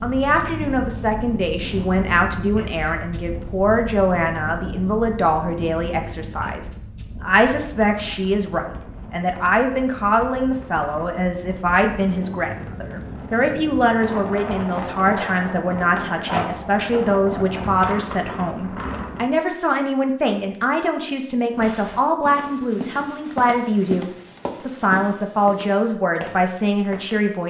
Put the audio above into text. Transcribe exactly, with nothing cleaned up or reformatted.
On the afternoon of the second day she went out to do an errand and give poor Joanna, the invalid doll, her daily exercise. I suspect she is right, and that I've been coddling the fellow as if I'd been his grandmother. Very few letters were written in those hard times that were not touching, especially those which fathers sent home. I never saw anyone faint, and I don't choose to make myself all black and blue, tumbling flat as you do. The silence that followed Jo's words by saying in her cheery voice,